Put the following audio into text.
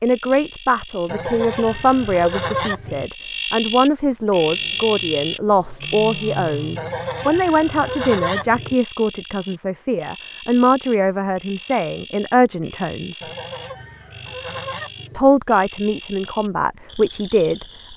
In a great battle the king of Northumbria was defeated, and one of his lords, Gordian, lost all he owned. When they went out to dinner, Jackie escorted cousin Sophia, and Marjorie overheard him saying, in urgent tones, told Guy to meet him in combat, which he did,